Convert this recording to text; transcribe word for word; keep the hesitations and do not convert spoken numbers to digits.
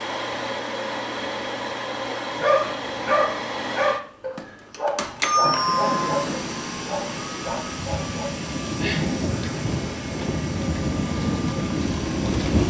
(no speech)